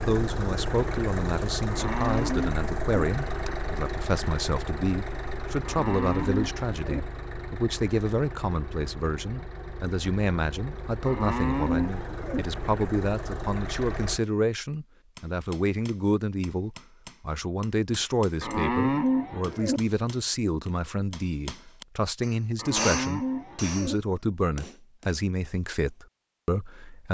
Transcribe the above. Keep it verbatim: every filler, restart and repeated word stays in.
Those whom I spoke to on the matter seemed surprised that an antiquarian, as I profess myself to be, should trouble about a village tragedy, of which they gave a very commonplace version, and as you may imagine, I told nothing of what I knew. It is probably that, upon mature consideration, and after weighing the good and evil, I shall one day destroy this paper, or at least leave it under seal to my friend D, trusting in his discretion to use it or to burn it, as he may think fit. And